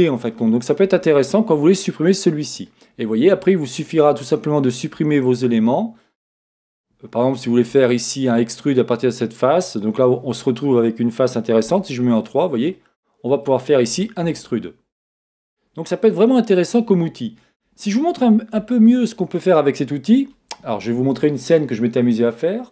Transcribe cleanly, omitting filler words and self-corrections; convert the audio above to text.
en fait. Donc ça peut être intéressant quand vous voulez supprimer celui-ci. Et vous voyez, après il vous suffira tout simplement de supprimer vos éléments. Par exemple, si vous voulez faire ici un extrude à partir de cette face, donc là on se retrouve avec une face intéressante. Si je mets en 3, vous voyez, on va pouvoir faire ici un extrude. Donc ça peut être vraiment intéressant comme outil. Si je vous montre un peu mieux ce qu'on peut faire avec cet outil, alors je vais vous montrer une scène que je m'étais amusé à faire.